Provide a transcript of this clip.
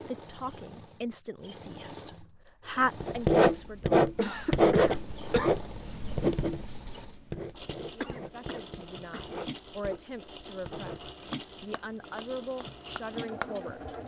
The talking instantly ceased. Hats and cloaks were donned. One affected to deny, or attempt to repress, the unutterable shuddering horror